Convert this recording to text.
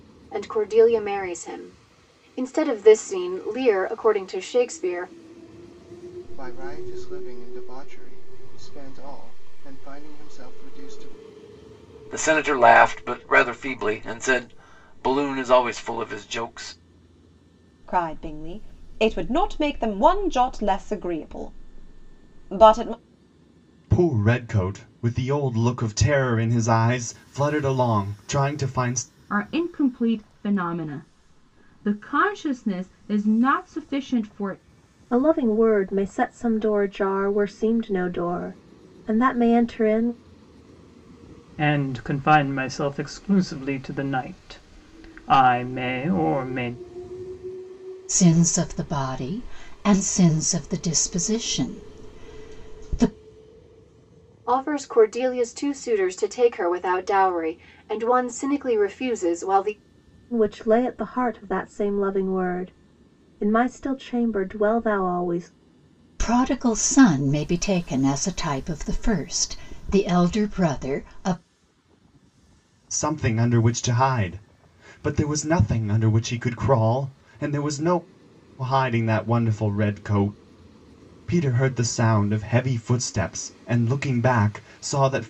and Cordelia marries him. Instead of this scene, Lear, according to Shakespeare, by riotous living and debauchery, spent all, and finding himself reduced to... The senator laughed, but rather feebly, and said, Balloon is always full of his jokes. Cried Bingley, it would not make them one jot less agreeable. But it... Poor Redcoat, with the old look of terror in his eyes, fluttered along, trying to find... are incomplete phenomena. The consciousness is not sufficient for... A loving word may set some door ajar where seemed no door, and that may enter in... and confine myself exclusively to the night. I may or may... Sins of the body and sins of the disposition. Offers Cordelia's 2 suitors to take her without dowry, and one cynically refuses, while the... which lay at the heart of that same loving word. In my still chamber dwell thou always. Prodigal son may be taken as a type of the first, the elder brother of... Something under which to hide. But there was nothing under which he could crawl, and there was no hiding that wonderful red coat. Peter heard the sound of heavy footsteps, and looking back, saw that